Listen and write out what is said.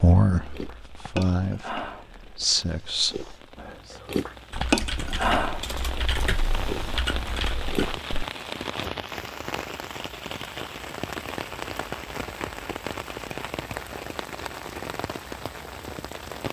4, 5, 6.